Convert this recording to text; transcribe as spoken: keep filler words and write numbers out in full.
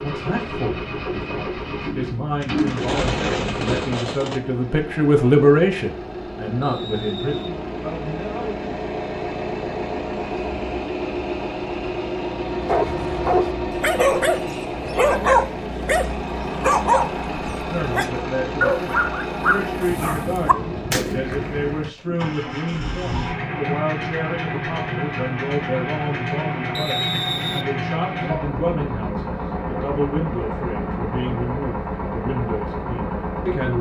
What's that for? His mind involved connecting the subject of the picture with liberation, and not with imprisonment. As if they were strewn with green fluff, the wild cherry and the poplars unrolled their long, bony buds, and in shops and in dwelling houses, the double window frames were being removed, the windows cleaned.